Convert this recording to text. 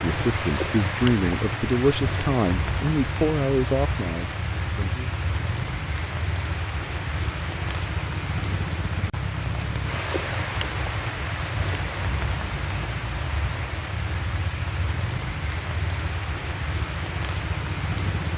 The assistant is dreaming of the delicious time. Only 4 hours off now.